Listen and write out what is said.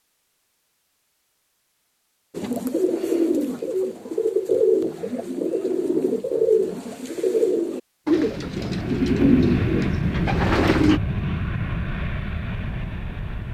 (no speech)